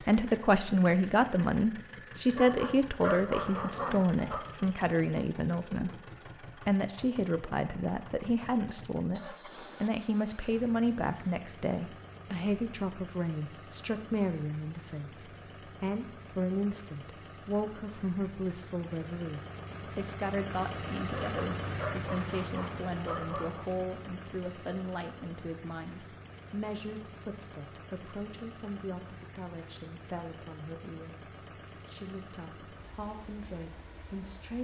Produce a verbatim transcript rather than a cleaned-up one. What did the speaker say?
and to the question where he got the money, she said that he had told her that he had stolen it from Katerina Ivanovna, and that she had replied to that that he hadn't stolen it, and that he must pay the money back next day. A heavy drop of rain struck Marian in the face, and, for an instant, woke her from her blissful reverie. His scattered thoughts came together, his sensations blended into a whole and threw a sudden light into his mind. Measured footsteps approaching from the opposite direction fell upon her ear. She looked up, half in dread, in strange